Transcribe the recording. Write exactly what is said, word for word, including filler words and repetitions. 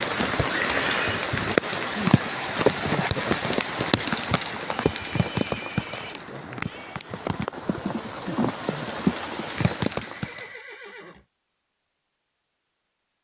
(no speech)